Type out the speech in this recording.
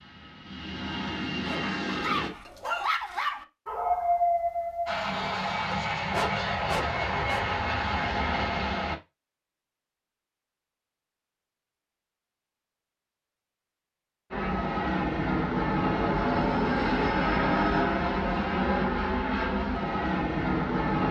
(no speech)